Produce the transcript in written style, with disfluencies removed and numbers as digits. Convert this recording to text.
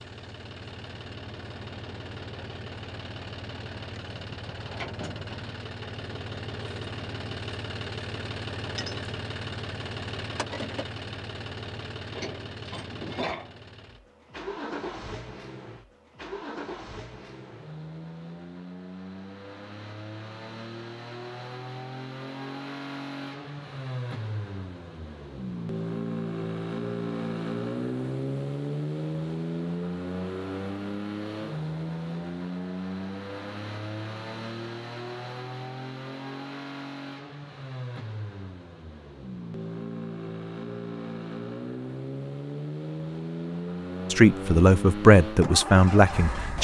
Street for the loaf of bread that was found lacking.